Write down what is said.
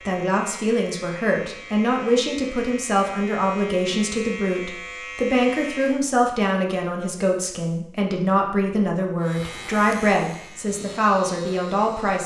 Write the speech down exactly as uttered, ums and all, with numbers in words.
Danglars' feelings were hurt, and not wishing to put himself under obligations to the brute, the banker threw himself down again on his goatskin, and did not breathe another word. "Dry bread," says the fowls are beyond all price.